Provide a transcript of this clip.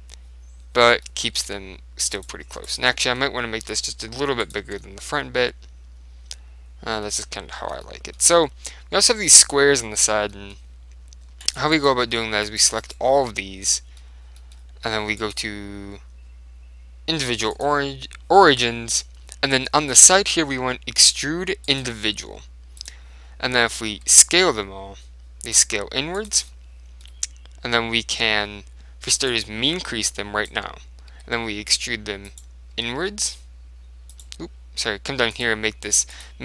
but keeps them still pretty close. And actually I might want to make this just a little bit bigger than the front bit. This is kind of how I like it. So we also have these squares on the side, and how we go about doing that is we select all of these, and then we go to individual origins, and then on the side here we want extrude individual. And then if we scale them all, they scale inwards, and then we can, for starters, mean crease them right now, and then we extrude them inwards. Come down here and make